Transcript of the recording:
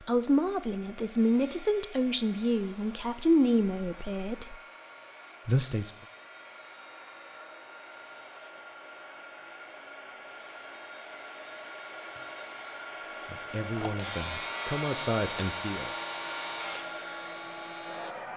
I was marvelling at this magnificent ocean view when Captain Nemo appeared. The Statesman. Every one of them. Come outside and see it.